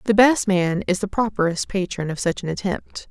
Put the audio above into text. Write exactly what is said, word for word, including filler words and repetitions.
The best man is the properest patron of such an attempt.